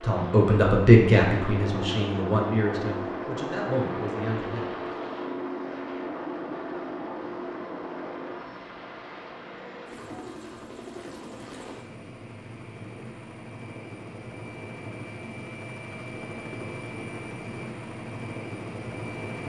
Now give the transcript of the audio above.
Tom opened up a big gap between his machine and the one nearest him, which at that moment was the engineer.